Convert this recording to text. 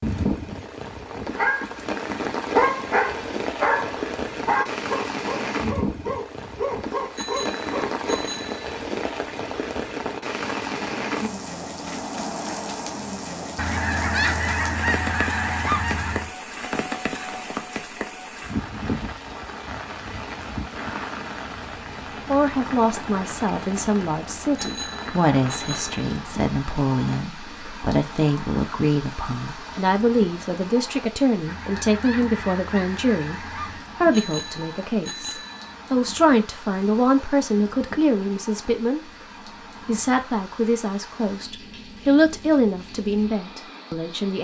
Or have lost myself in some large city. What is history, said Napoleon, but a fable agreed upon? And I believe that the district attorney, in taking him before the grand jury, hardly hoped to make a case. I was trying to find the one person who could clear me, Mrs. Pitman. He sat back with his eyes closed. He looked ill enough to be in bed. And the